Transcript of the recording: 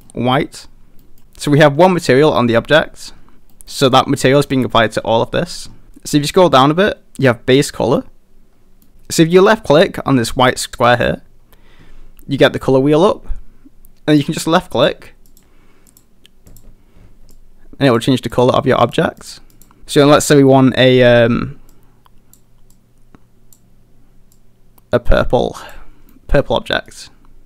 white. So we have one material on the object. So that material is being applied to all of this. So if you scroll down a bit, you have base color. So if you left click on this white square here, you get the color wheel up, and you can just left click and it will change the color of your object. So let's say we want a purple object.